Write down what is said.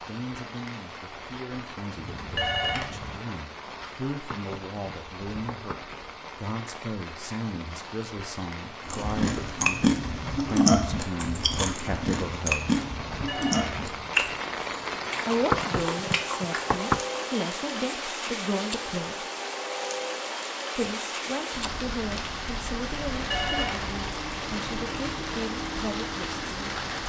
Danes again, for fear and frenzy was there each time. Who from the wall but lay in the hurt? God's foe, sounding his grisly song, cry of the conquering, clamors came from captive Ohio. A what day, said he, less of death to go on the play. Prince went up to her and saw the old lady, and she was taken in very closely.